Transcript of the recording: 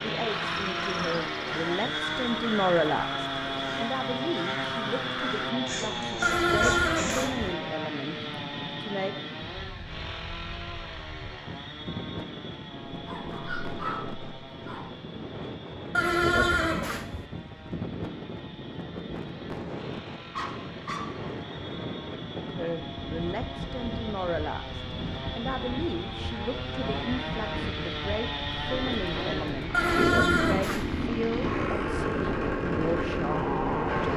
relates to her relaxed and demoralized, and I believe she looked to the influx of the feminine element to make her relaxed and demoralized, and I believe she looked to the influx of the great feminine element to make it feel and speak more sharp.